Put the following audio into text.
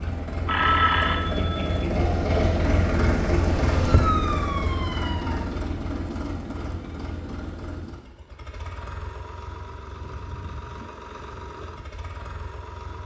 (no speech)